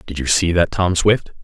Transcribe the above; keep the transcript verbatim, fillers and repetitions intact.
Did you see that, Tom Swift?